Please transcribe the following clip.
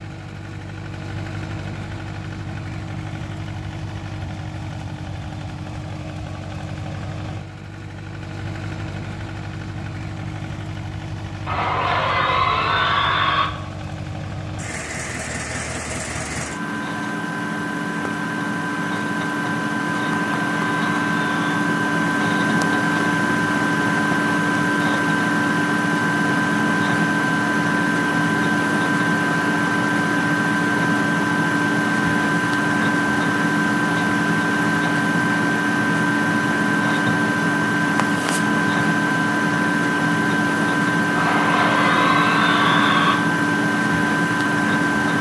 (no speech)